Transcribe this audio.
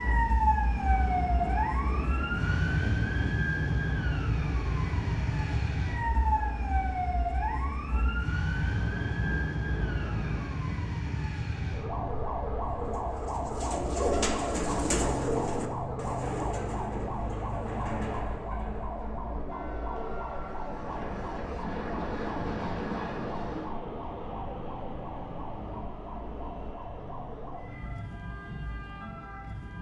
(no speech)